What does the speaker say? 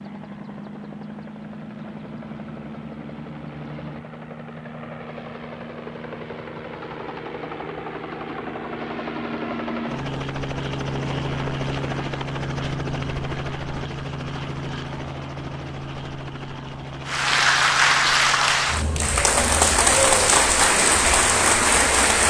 (no speech)